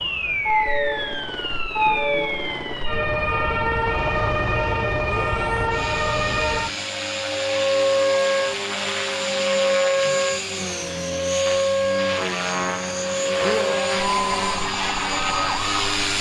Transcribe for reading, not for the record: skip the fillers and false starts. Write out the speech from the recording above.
(no speech)